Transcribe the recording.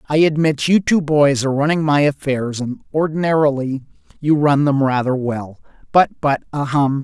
I admit you two boys are running my affairs, and ordinarily you run them rather well. But,